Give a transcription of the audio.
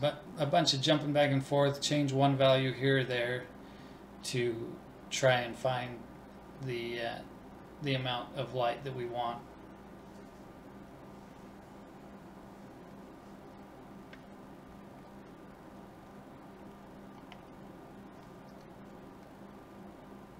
But a bunch of jumping back and forth, change one value here or there to try and find the amount of light that we want.